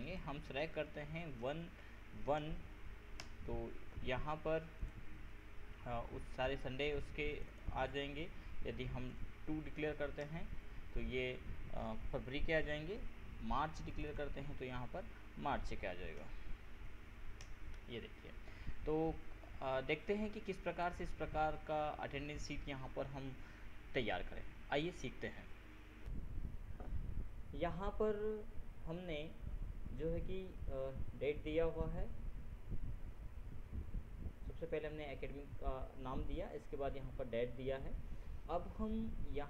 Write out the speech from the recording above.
हम सेलेक्ट करते हैं 1 तो यहाँ पर उस सारे संडे उसके आ जाएंगे। यदि हम 2 डिक्लेयर करते हैं तो ये फरवरी के आ जाएंगे। मार्च डिक्लेयर करते हैं तो यहाँ पर मार्च के आ जाएगा। ये देखिए, तो देखते हैं कि किस प्रकार से इस प्रकार का अटेंडेंस शीट यहाँ पर हम तैयार करें। आइए सीखते हैं। यहाँ पर हमने जो है कि डेट दिया हुआ है। सबसे पहले हमने एकेडमिक का नाम दिया, इसके बाद यहाँ पर डेट दिया है। अब हम यहाँ